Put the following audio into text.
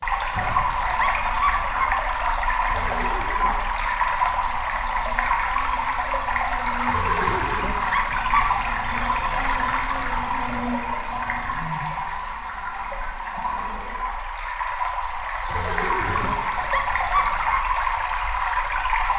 (no speech)